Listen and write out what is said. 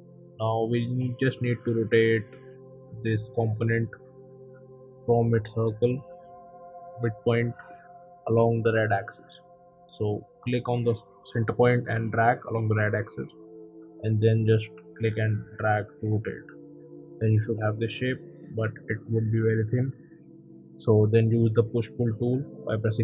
Now we just need to rotate this component from its circle midpoint along the red axis. So click on the center point and drag along the red axis, and then just click and drag to rotate. Then you should have this shape, but it would be very thin. So then use the push pull tool by pressing